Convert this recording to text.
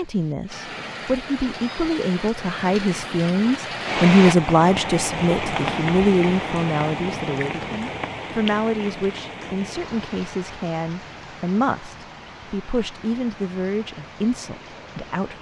this, would he be equally able to hide his feelings when he was obliged to submit to the humiliating formalities that awaited him? Formalities which, in certain cases, can, and must, be pushed even to the verge of insult and outrage.